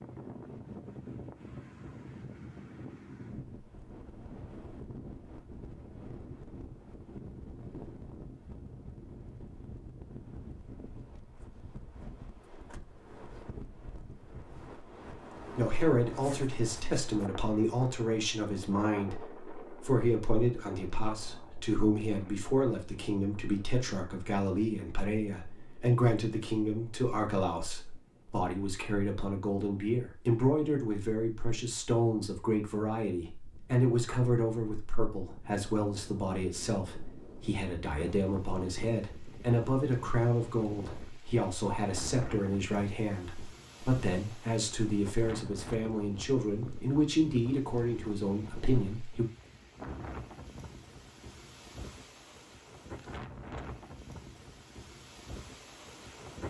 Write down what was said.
Now Herod altered his testament upon the alteration of his mind, for he appointed Antipas, to whom he had before left the kingdom, to be tetrarch of Galilee and Perea, and granted the kingdom to Archelaus. Body was carried upon a golden bier, embroidered with very precious stones of great variety, and it was covered over with purple, as well as the body itself. He had a diadem upon his head, and above it a crown of gold. He also had a scepter in his right hand. But then, as to the affairs of his family and children, in which indeed, according to his own opinion,